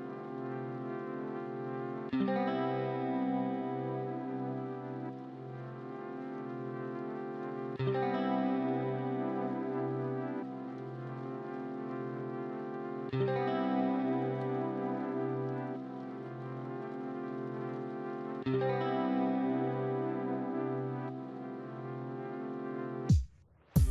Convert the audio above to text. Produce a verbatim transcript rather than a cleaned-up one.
(no speech)